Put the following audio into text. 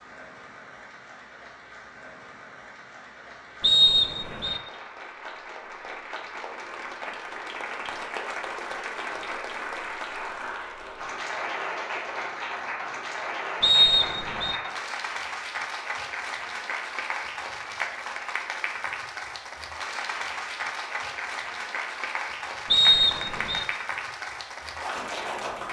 (no speech)